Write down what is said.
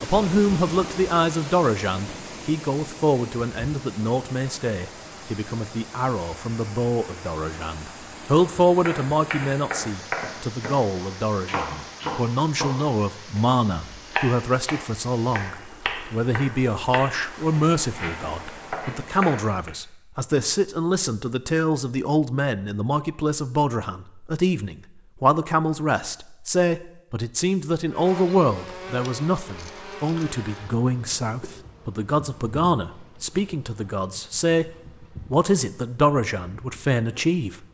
Upon whom have looked the eyes of Dorigen, he goeth forward to an end that naught may stay. He becometh the arrow from the bow of Dorigen, hurled forward at a mark he may not see, to the goal of Dorigen. For none shall know of Mana, who hath rested for so long, whether he be a harsh or merciful god. But the camel drivers, as they sit and listen to the tales of the old men in the marketplace of Bodrahan at evening, while the camels rest, say, but it seemed that in all the world there was nothing, only to be going south. But the gods of Pegana, speaking to the gods, say, what is it that Dorigen would fain achieve?